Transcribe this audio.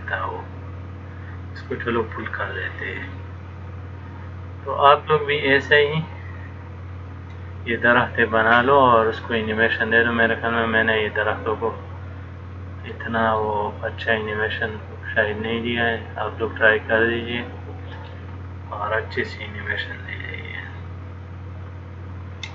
था वो, इसको चलो फुल कर देते हैं। तो आप लोग भी ऐसे ही ये दरख्त बना लो और उसको एनिमेशन दे दो। मेरे ख्याल में मैंने ये दरख्तों को इतना वो अच्छा एनिमेशन शायद नहीं दिया है, आप लोग ट्राई कर दीजिए और अच्छी सी एनिमेशन दीजिए।